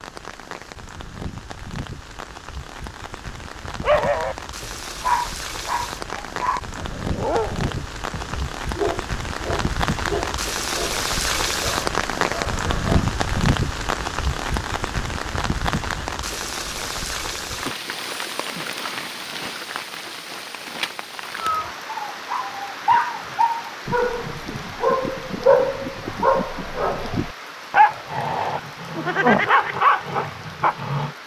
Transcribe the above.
(no speech)